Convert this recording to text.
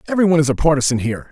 Everyone is a partisan here.